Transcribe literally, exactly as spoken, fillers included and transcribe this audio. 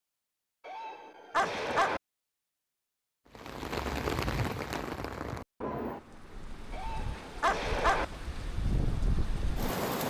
(no speech)